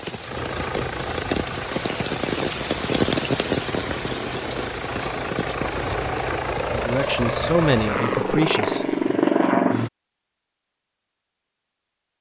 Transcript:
Directions so many and capricious.